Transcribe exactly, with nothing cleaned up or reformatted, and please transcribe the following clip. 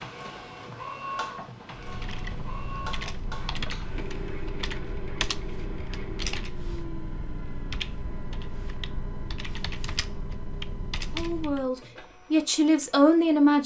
Whole world, yet she lives only in imagination.